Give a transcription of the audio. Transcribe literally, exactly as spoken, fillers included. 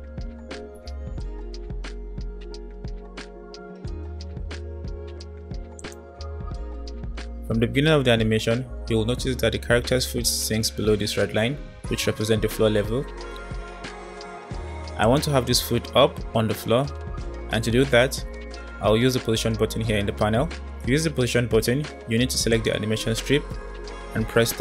From the beginning of the animation, you will notice that the character's foot sinks below this red line, which represents the floor level. I want to have this foot up on the floor, and to do that, I'll use the position button here in the panel. To use the position button, you need to select the animation strip and press